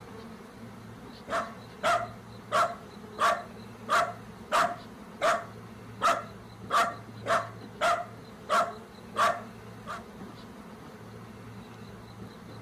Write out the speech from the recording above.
(no speech)